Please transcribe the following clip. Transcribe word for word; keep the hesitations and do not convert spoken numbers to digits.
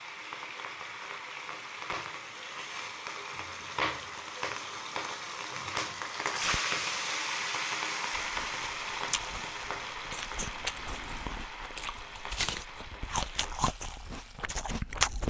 (no speech)